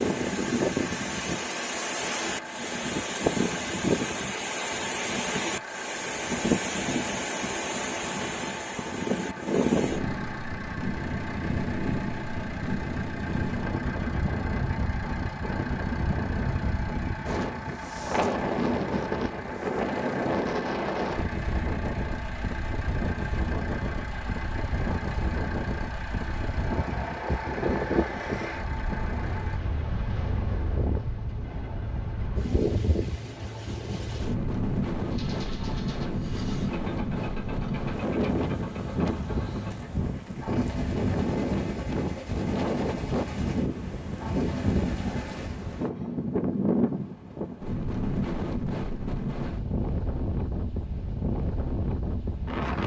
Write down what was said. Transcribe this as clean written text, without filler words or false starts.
(no speech)